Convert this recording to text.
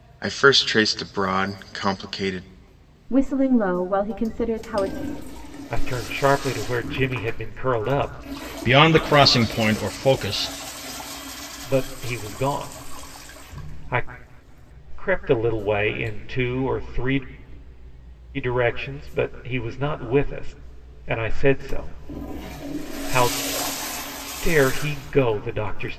I first traced the broad, complicated... Whistling low while he considers how it... I turned sharply to where Jimmy had been curled up. Beyond the crossing point or focus. But he was gone. I crept a little way in 2 or 3 directions, but he was not with us, and I said so. How dare he go, the doctor